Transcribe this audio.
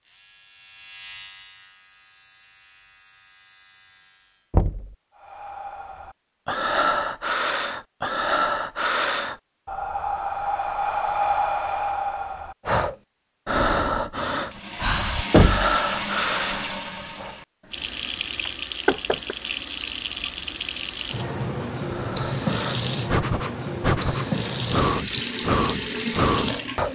(no speech)